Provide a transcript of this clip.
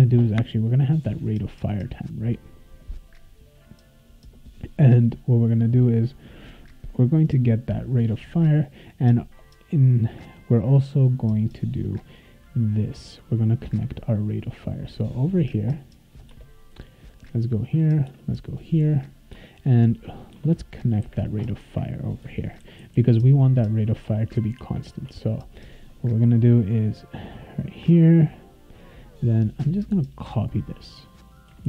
do is actually we're going to have that rate of fire 10, right? And what we're going to do is we're going to get that rate of fire, and we're also going to do this. We're going to connect our rate of fire. So over here, let's go here, let's go here, and let's connect that rate of fire over here because we want that rate of fire to be constant. So what we're going to do is right here, then I'm just going to copy this.